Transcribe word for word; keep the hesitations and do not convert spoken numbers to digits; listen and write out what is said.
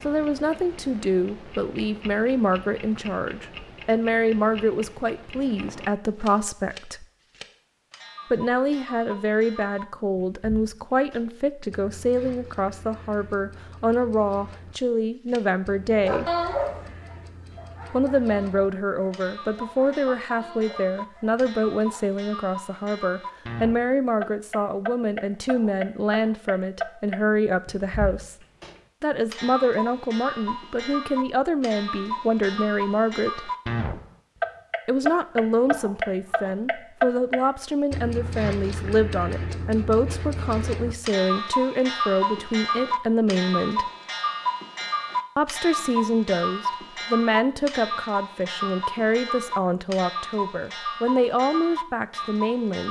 So there was nothing to do but leave Mary Margaret in charge, and Mary Margaret was quite pleased at the prospect. But Nellie had a very bad cold and was quite unfit to go sailing across the harbor on a raw, chilly November day. One of the men rowed her over, but before they were halfway there, another boat went sailing across the harbor, and Mary Margaret saw a woman and two men land from it and hurry up to the house. "That is Mother and Uncle Martin, but who can the other man be?" wondered Mary Margaret. It was not a lonesome place then, for the lobstermen and their families lived on it, and boats were constantly sailing to and fro between it and the mainland. Lobster season dozed. The men took up cod fishing and carried this on till October. When they all moved back to the mainland,